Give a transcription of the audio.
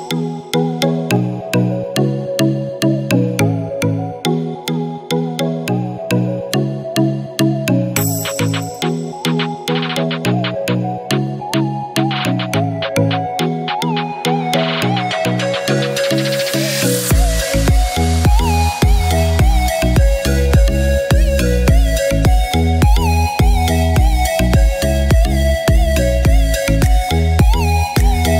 (no speech)